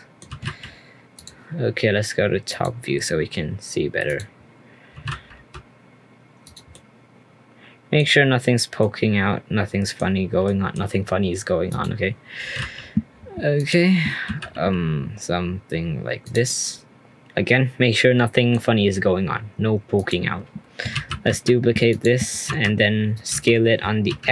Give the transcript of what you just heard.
Okay, let's go to top view so we can see better. Make sure nothing's poking out, nothing's funny going on, nothing funny is going on, okay? Okay, something like this. Again, make sure nothing funny is going on, no poking out. Let's duplicate this and then scale it on the